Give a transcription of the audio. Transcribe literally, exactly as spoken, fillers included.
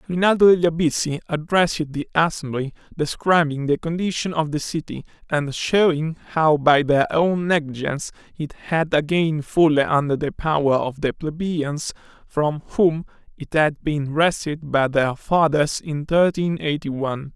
Rinaldo degli Abissi addressed the assembly, describing the condition of the city and showing how by their own negligence it had again fallen under the power of the plebeians, from whom it had been wrested by their fathers in thirteen eighty-one.